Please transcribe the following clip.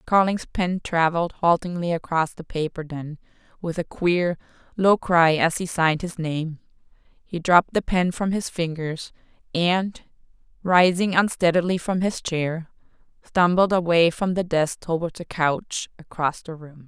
Carling's pen travelled haltingly across the paper then, with a queer, low cry as he signed his name. He dropped the pen from his fingers and, rising unsteadily from his chair, stumbled away from the desk towards a couch across the room.